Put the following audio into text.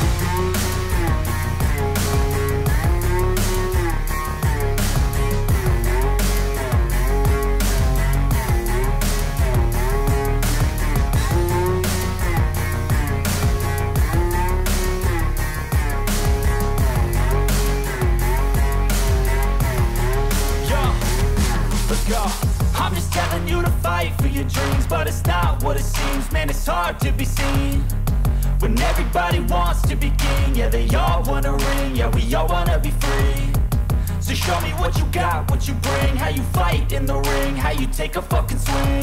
I'm just telling you to fight for your dreams, but it's not what it seems. Man, it's hard to be seen when everybody wants to be king. Yeah, they all wanna ring, yeah, we all wanna be free. So show me what you got, what you bring, how you fight in the ring, how you take a fucking swing.